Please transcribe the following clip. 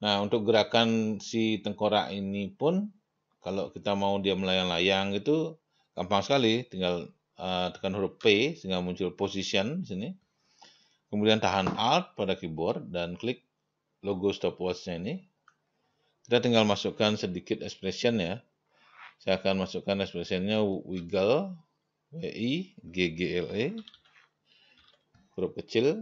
Nah, untuk gerakan si tengkorak ini pun, kalau kita mau dia melayang-layang itu gampang sekali, tinggal tekan huruf P sehingga muncul position di sini. Kemudian tahan Alt pada keyboard dan klik logo stopwatch-nya ini. Kita tinggal masukkan sedikit expression ya. Saya akan masukkan expression-nya wiggle, W-I-G-G-L-E, huruf kecil.